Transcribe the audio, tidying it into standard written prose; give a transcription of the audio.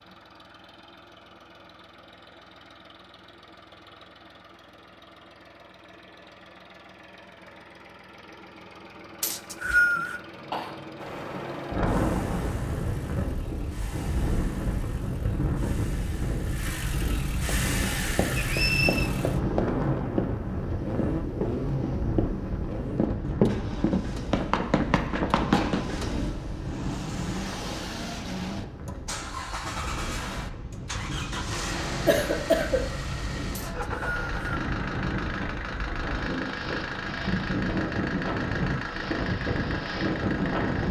(no speech)